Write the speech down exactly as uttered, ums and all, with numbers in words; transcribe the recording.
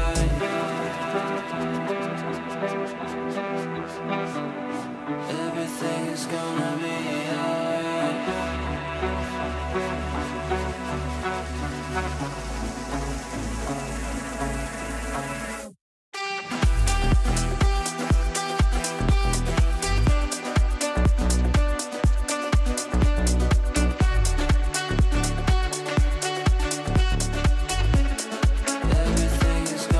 Everything's gonna be alright.